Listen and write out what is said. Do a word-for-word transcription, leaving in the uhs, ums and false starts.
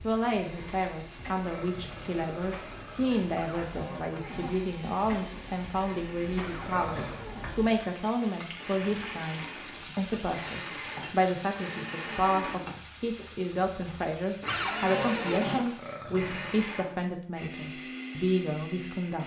Raleigh veterans under which he labored, he endeavored by distributing alms and founding religious houses to make atonement for his crimes, and supported by the sacrifice of part of his ill-gotten treasures, a reconciliation with his offended maker, bigger of his conduct.